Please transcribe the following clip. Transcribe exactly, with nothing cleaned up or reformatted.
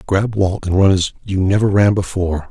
Grab Walt and run as you never ran before.